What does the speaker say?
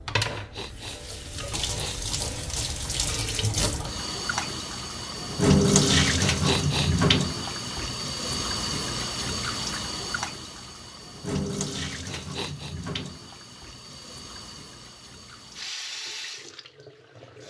(no speech)